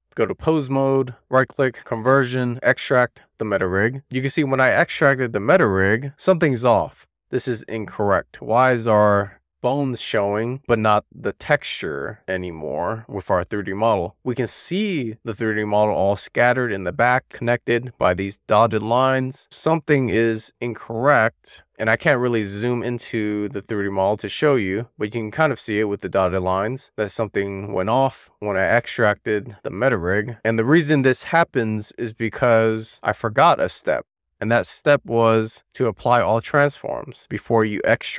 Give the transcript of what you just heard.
go to pose mode, right click, conversion, extract the meta rig. You can see when I extracted the meta rig, something's off. This is incorrect. Why is our bones showing, but not the texture anymore with our 3D model? We can see the 3D model all scattered in the back, connected by these dotted lines. Something is incorrect, and I can't really zoom into the 3D model to show you, but you can kind of see it with the dotted lines that something went off when I extracted the meta rig. And the reason this happens is because I forgot a step. And that step was to apply all transforms before you extract